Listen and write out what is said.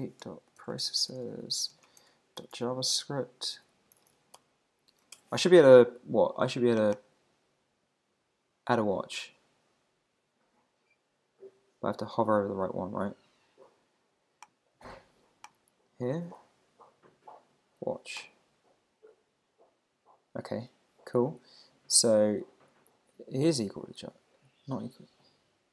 processes.javascript. I should be able to what? I should be able to add a watch. I have to hover over the right one, right? Here. Watch. Okay, cool. So it is equal to Java. Not equal.